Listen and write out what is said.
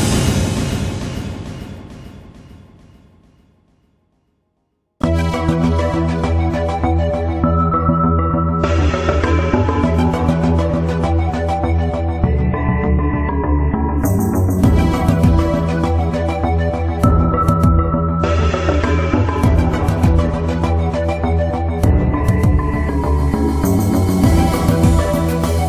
(no speech)